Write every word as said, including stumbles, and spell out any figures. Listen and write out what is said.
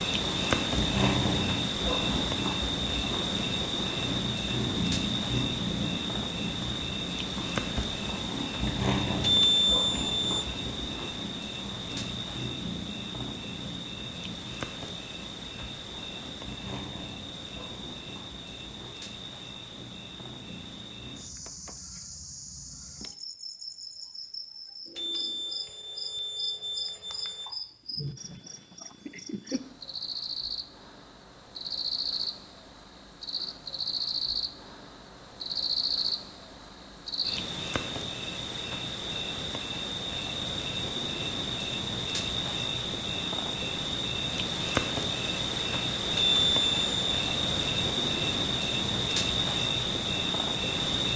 (no speech)